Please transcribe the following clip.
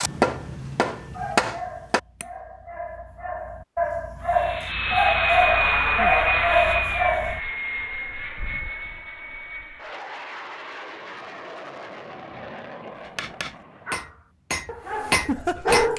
(no speech)